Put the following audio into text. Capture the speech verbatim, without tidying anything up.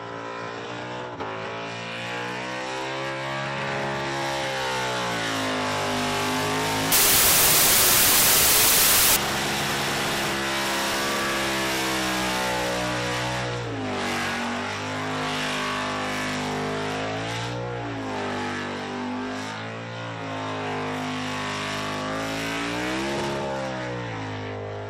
(no speech)